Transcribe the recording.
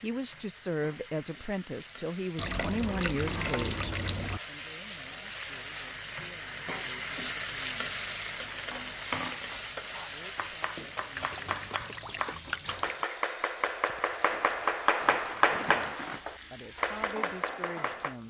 He was to serve as apprentice till he was 21 years of age. But his father discouraged him